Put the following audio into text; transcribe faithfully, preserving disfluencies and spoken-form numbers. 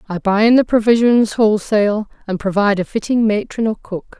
I buy in the provisions wholesale and provide a fitting matron or cook.